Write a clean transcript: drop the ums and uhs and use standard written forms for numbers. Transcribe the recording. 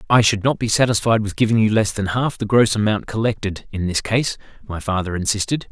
I should not be satisfied with giving you less than half the gross amount collected, in this case, my father insisted.